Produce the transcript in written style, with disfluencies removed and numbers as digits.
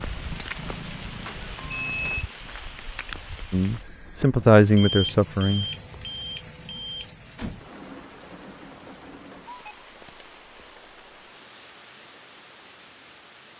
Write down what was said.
sympathizing with their suffering.